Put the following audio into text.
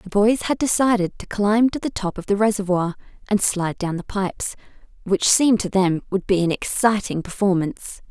The boys had decided to climb to the top of the reservoir and slide down the pipes, which seemed to them would be an exciting performance.